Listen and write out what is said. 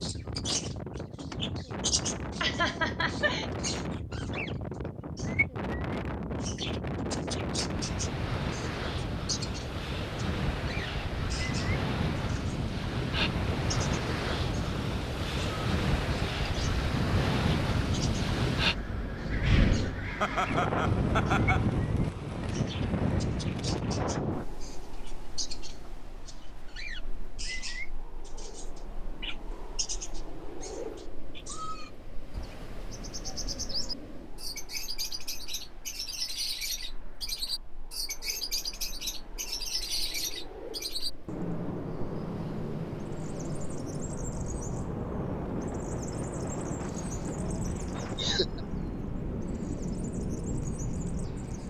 (no speech)